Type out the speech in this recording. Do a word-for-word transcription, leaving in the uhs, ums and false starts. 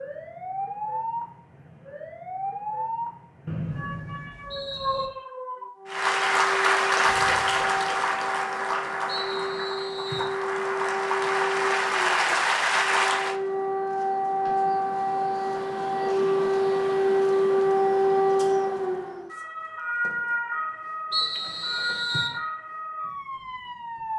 (no speech)